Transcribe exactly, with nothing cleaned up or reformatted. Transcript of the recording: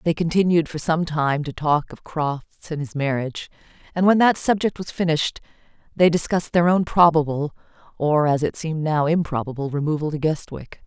They continued for some time to talk of Crofts and his marriage, and when that subject was finished, they discussed their own probable, or as it seemed now improbable, removal to Guestwick.